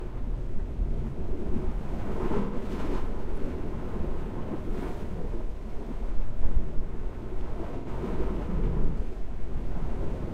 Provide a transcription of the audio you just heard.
(no speech)